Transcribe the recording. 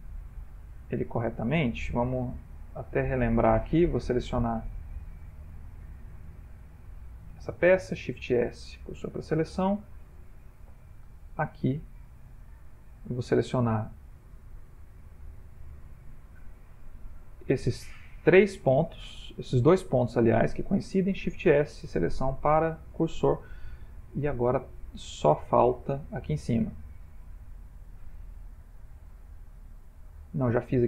ele corretamente. Vamos até relembrar aqui, vou selecionar essa peça, Shift S, cursor para seleção. Aqui eu vou selecionar esses 3 pontos, esses 2 pontos, aliás, que coincidem, Shift S, seleção para cursor, e agora só falta aqui em cima. Não, já fiz